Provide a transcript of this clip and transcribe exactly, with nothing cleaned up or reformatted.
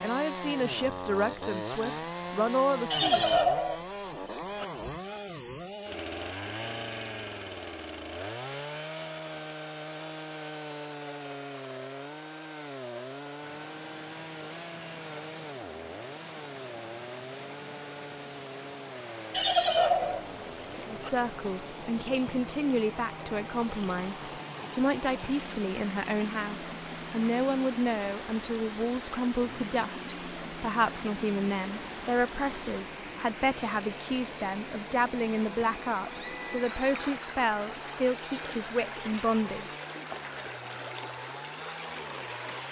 and I have seen a ship direct and swift run o'er the sea. Circle and came continually back to a compromise. She might die peacefully in her own house, and no one would know until the walls crumbled to dust. Perhaps not even then. Their oppressors had better have accused them of dabbling in the black art, for the potent spell still keeps his wits in bondage.